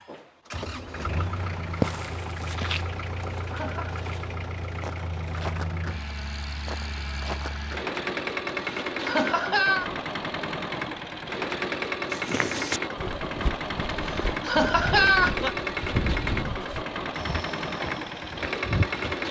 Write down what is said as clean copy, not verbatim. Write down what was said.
(no speech)